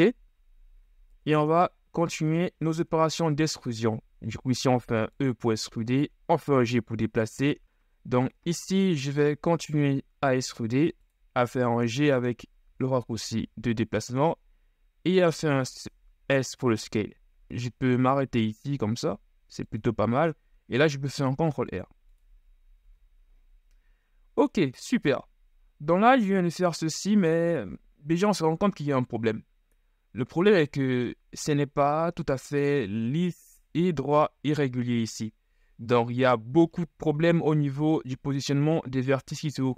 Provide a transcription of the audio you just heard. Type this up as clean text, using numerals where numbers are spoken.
Et on va continuer nos opérations d'extrusion. Du coup, ici, on fait un E pour extruder, on fait un G pour déplacer. Donc ici, je vais continuer à extruder, à faire un G avec le raccourci de déplacement et à faire un S pour le scale. Je peux m'arrêter ici comme ça, c'est plutôt pas mal. Et là, je peux faire un CTRL R. Ok, super. Donc là, je viens de faire ceci, mais déjà, on se rend compte qu'il y a un problème. Le problème est que ce n'est pas tout à fait lisse et droit et régulier ici. Donc, il y a beaucoup de problèmes au niveau du positionnement des vertices qui se